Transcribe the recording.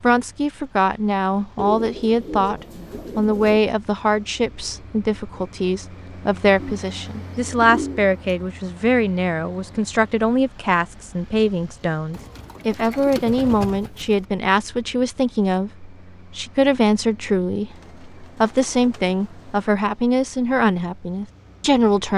Vronsky forgot now all that he had thought on the way of the hardships and difficulties of their position. This last barricade, which was very narrow, was constructed only of casks and paving stones. If ever at any moment she had been asked what she was thinking of, she could have answered truly, of the same thing, of her happiness and her unhappiness. General terms.